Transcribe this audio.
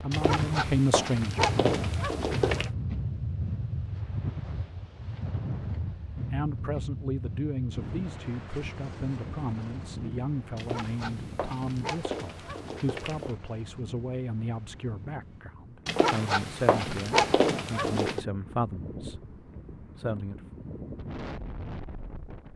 Among them came a stranger. And presently the doings of these two pushed up into prominence a young fellow named Tom Driscoll, whose proper place was away on the obscure background. Standing at 78 and 87 fathoms, sailing at